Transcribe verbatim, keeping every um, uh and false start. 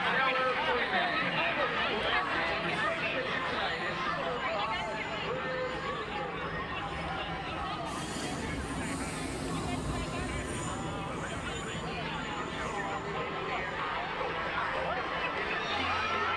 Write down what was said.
(no speech)